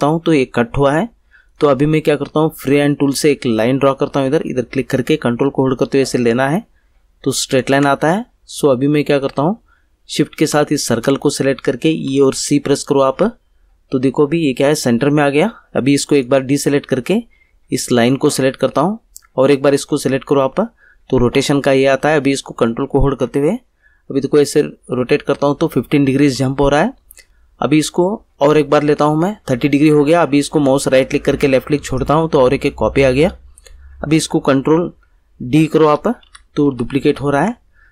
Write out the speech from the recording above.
सकता हूँ, तो ये कट हुआ है। तो अभी मैं क्या करता हूँ, फ्री हैंड टूल से एक लाइन ड्रॉ करता हूँ। इधर क्लिक करके कंट्रोल को होल्ड करते हुए ऐसे लेना है तो स्ट्रेट लाइन आता है। सो अभी मैं क्या करता हूँ, शिफ्ट के साथ इस सर्कल को सिलेक्ट करके ई और सी प्रेस करो आप, तो देखो अभी ये क्या है, सेंटर में आ गया। अभी इसको एक बार डीसेलेक्ट करके इस लाइन को सिलेक्ट करता हूँ और एक बार इसको सिलेक्ट करो आप, तो रोटेशन का ये आता है। अभी इसको कंट्रोल को होल्ड करते हुए अभी देखो ऐसे रोटेट करता हूँ तो 15 डिग्री जंप हो रहा है। अभी इसको और एक बार लेता हूँ मैं, 30 डिग्री हो गया। अभी इसको माउस राइट क्लिक करके लेफ्ट क्लिक छोड़ता हूँ तो और एक कॉपी आ गया। अभी इसको कंट्रोल डी करो आप, तो डुप्लीकेट हो रहा है।